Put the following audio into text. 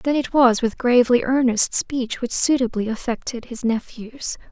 than it was with gravely earnest speech which suitably affected his nephews.